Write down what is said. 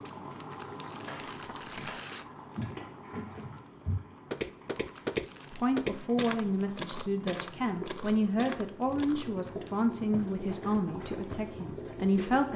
Point of forwarding the message to the Dutch camp when he heard that Orange was advancing with his army to attack him, and he felt